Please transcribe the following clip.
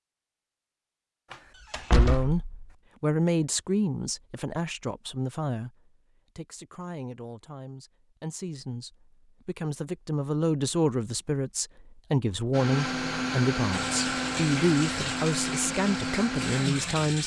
Alone, where a maid screams if an ash drops from the fire, takes to crying at all times and seasons, becomes the victim of a low disorder of the spirits, and gives warning and departs. Do you leave the house scant of company in these times,